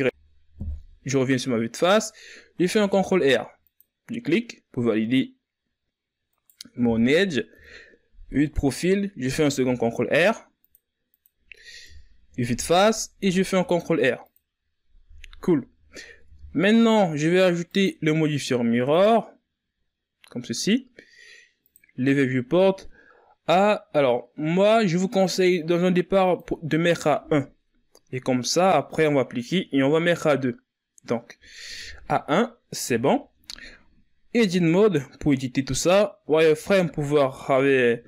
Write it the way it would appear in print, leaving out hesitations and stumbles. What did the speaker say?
Je reviens sur ma vue de face, je fais un CTRL R. Je clique pour valider mon edge. Vue de profil, je fais un second CTRL R. Vue de face et je fais un CTRL R. Cool. Maintenant, je vais ajouter le modifier mirror, comme ceci. Level viewport. Alors, moi, je vous conseille dans un départ de mettre à 1. Et comme ça, après, on va appliquer et on va mettre à 2. Donc, à 1, c'est bon. Edit mode, pour éditer tout ça. Wireframe, pour voir avec